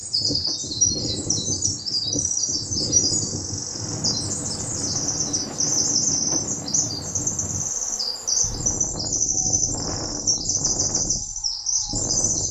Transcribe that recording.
(no speech)